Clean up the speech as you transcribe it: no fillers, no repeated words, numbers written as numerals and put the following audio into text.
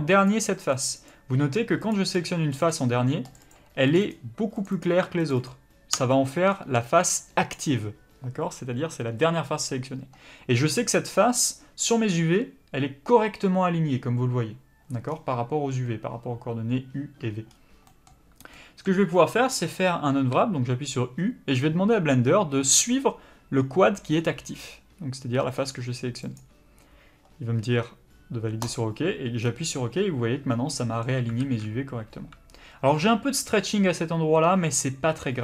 Dernier, cette face. Vous notez que quand je sélectionne une face en dernier, elle est beaucoup plus claire que les autres. Ça va en faire la face active, d'accord? C'est-à-dire c'est la dernière face sélectionnée. Et je sais que cette face, sur mes UV, elle est correctement alignée, comme vous le voyez, d'accord? Par rapport aux UV, par rapport aux coordonnées U et V. Ce que je vais pouvoir faire, c'est faire un unwrap, donc j'appuie sur U, et je vais demander à Blender de suivre le quad qui est actif, donc c'est-à-dire la face que je sélectionne. Il va me dire de valider sur OK, et j'appuie sur OK, et vous voyez que maintenant ça m'a réaligné mes UV correctement. Alors j'ai un peu de stretching à cet endroit-là, mais c'est pas très grave.